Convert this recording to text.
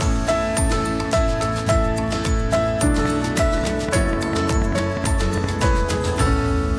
(no speech)